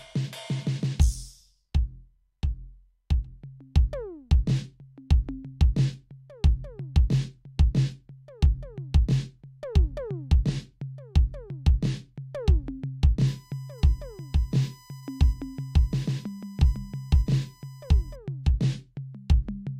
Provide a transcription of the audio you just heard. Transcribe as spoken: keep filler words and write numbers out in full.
(no speech)